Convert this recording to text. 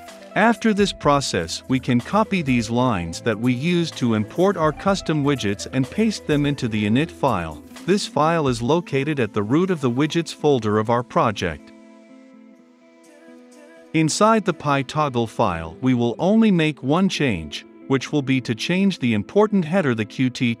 After this process, we can copy these lines that we use to import our custom widgets and paste them into the init file. This file is located at the root of the widgets folder of our project. Inside the PyToggle file, we will only make one change, which will be to change the important header, the Qt